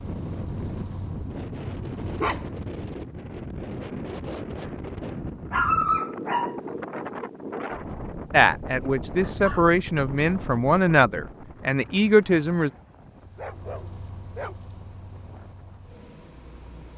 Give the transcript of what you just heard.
At which this separation of men from one another, and the egotism